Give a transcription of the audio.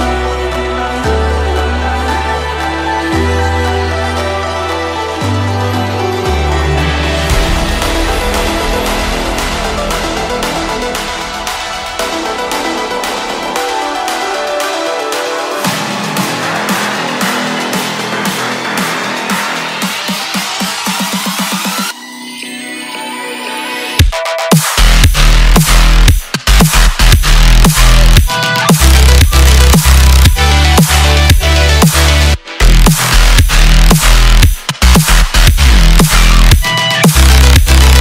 (no speech)